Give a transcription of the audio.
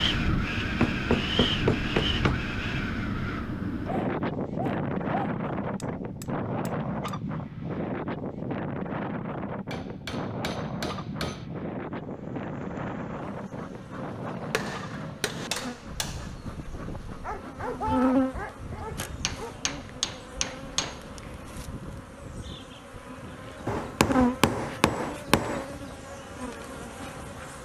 (no speech)